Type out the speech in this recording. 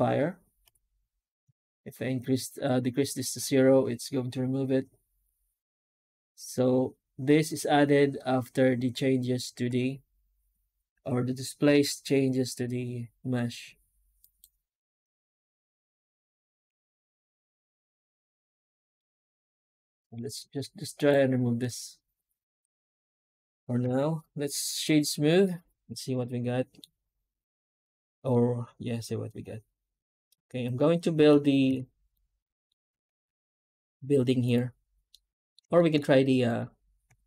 modifier. If I decrease this to 0, it's going to remove it. So this is added after the changes to the displaced changes to the mesh. Let's just try and remove this for now. Let's shade smooth. Let's see what we got. Or yeah, see what we got. Okay, I'm going to build the building here, or we can try the